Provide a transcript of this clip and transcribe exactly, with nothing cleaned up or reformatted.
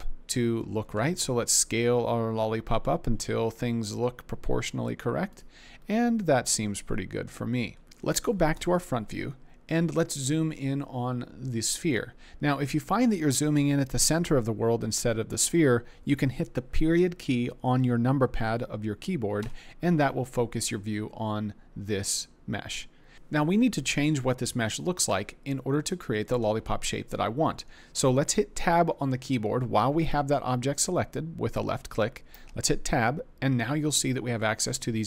to look right. So let's scale our lollipop up until things look proportionally correct. And that seems pretty good for me. Let's go back to our front view and let's zoom in on the sphere. Now, if you find that you're zooming in at the center of the world instead of the sphere, you can hit the period key on your number pad of your keyboard, and that will focus your view on this mesh. Now we need to change what this mesh looks like in order to create the lollipop shape that I want. So let's hit Tab on the keyboard while we have that object selected with a left click. Let's hit Tab, and now you'll see that we have access to these